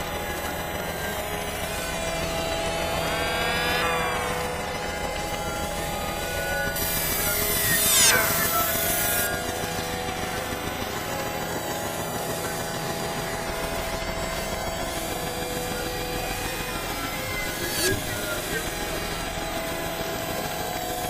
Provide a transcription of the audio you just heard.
(no speech)